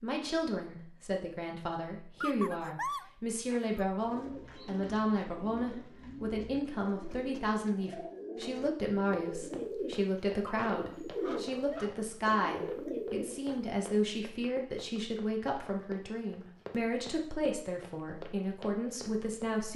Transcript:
"My children," said the grandfather, "here you are, Monsieur le Baron and Madame la Baronne, with an income of 30,000 livres. She looked at Marius. She looked at the crowd. She looked at the sky. It seemed as though she feared that she should wake up from her dream. Marriage took place, therefore, in accordance with this now